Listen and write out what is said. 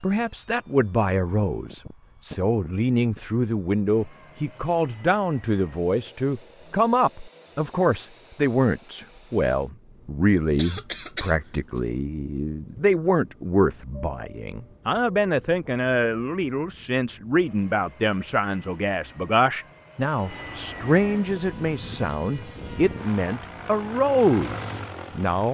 Perhaps that would buy a rose. So, leaning through the window, he called down to the voice to come up. Of course, they weren't, well, really, practically, they weren't worth buying. I've been thinking a little since reading about them signs o' gas, b'gosh. Now, strange as it may sound, it meant a rose. Now,